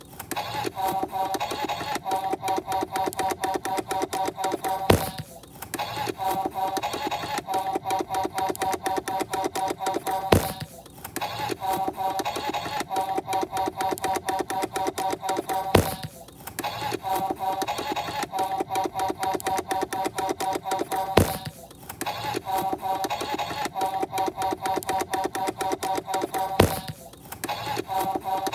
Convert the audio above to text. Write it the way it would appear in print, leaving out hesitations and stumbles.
(no speech)